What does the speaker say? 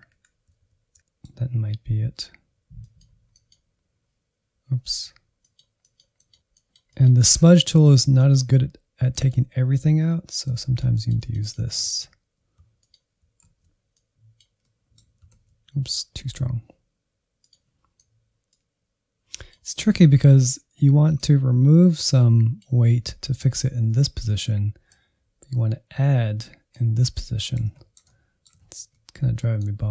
That might be it. Oops. And the smudge tool is not as good at taking everything out, so sometimes you need to use this. Oops, too strong. It's tricky because you want to remove some weight to fix it in this position. You want to add in this position. It's kind of driving me bonkers.